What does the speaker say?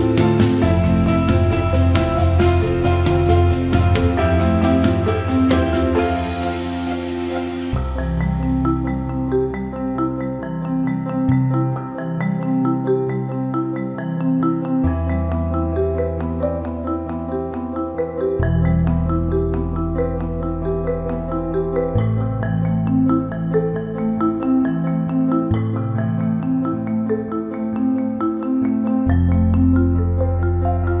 (no speech)